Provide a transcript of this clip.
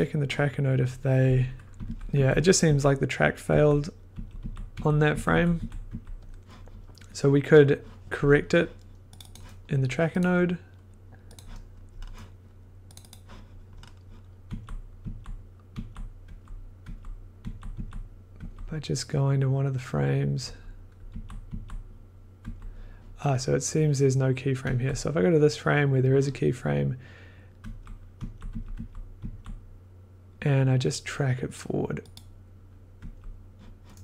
checking the tracker node if they, yeah, it just seems like the track failed on that frame. So we could correct it in the tracker node. By just going to one of the frames. So it seems there's no keyframe here. So if I go to this frame where there is a keyframe and I just track it forward,